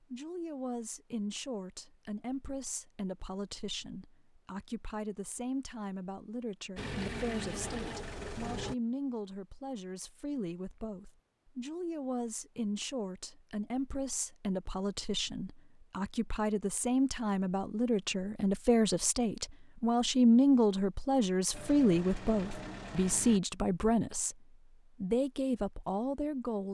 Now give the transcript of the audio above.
Julia was, in short, an empress and a politician, occupied at the same time about literature and affairs of state, while she mingled her pleasures freely with both. Julia was, in short, an empress and a politician, occupied at the same time about literature and affairs of state, while she mingled her pleasures freely with both, besieged by Brennus. They gave up all their gold